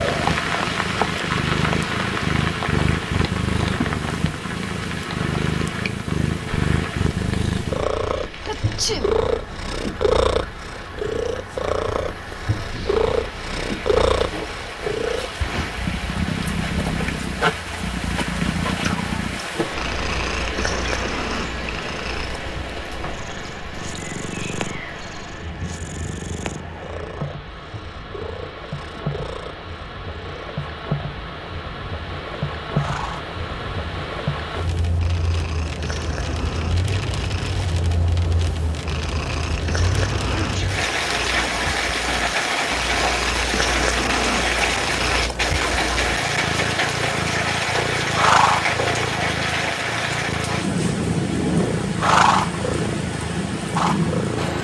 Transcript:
(no speech)